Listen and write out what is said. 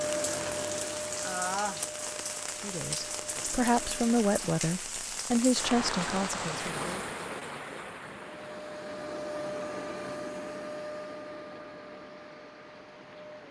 2 days, perhaps from the wet weather, and his chest in consequence would break.